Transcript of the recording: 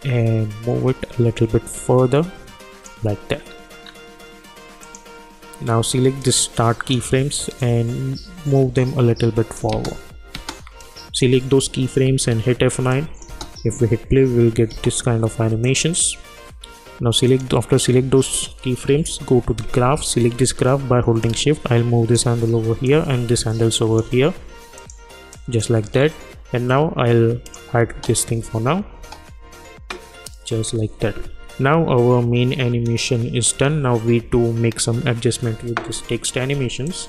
and move it a little bit further like that. Now select the start keyframes and move them a little bit forward. Select those keyframes and hit F9. If we hit play, we will get this kind of animations. Now after select those keyframes, go to the graph, select this graph by holding shift. I'll move this handle over here and this handles over here, just like that. And now I'll hide this thing for now, just like that. Now our main animation is done. Now we to make some adjustment with this text animations.